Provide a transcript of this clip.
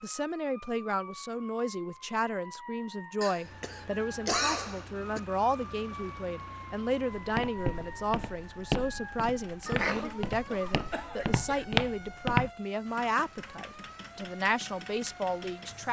The seminary playground was so noisy with chatter and screams of joy that it was impossible to remember all the games we played, and later the dining room and its offerings were so surprising and so beautifully decorated that the sight nearly deprived me of my appetite. To the National Baseball League's